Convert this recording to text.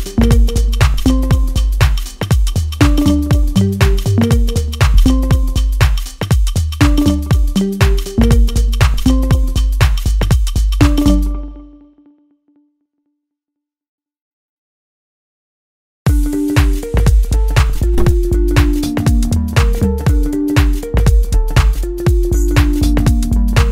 (no speech)